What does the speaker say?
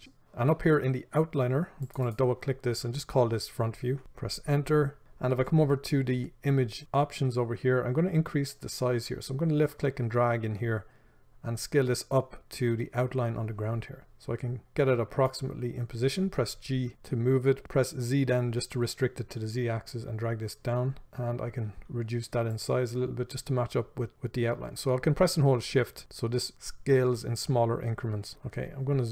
And up here in the outliner, I'm going to double click this and just call this front view. Press enter. And if I come over to the image options over here, I'm going to increase the size here. So I'm going to left click and drag in here and scale this up to the outline on the ground here. So I can get it approximately in position. Press G to move it. Press Z then just to restrict it to the Z axis and drag this down. And I can reduce that in size a little bit just to match up with the outline. So I can press and hold Shift so this scales in smaller increments. Okay, I'm going to